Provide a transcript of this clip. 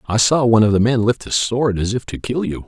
I saw one of the men lift his sword as if to kill you.